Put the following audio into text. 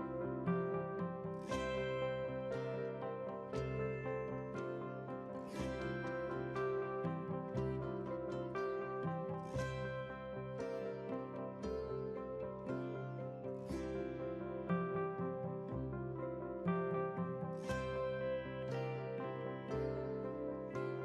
(no speech)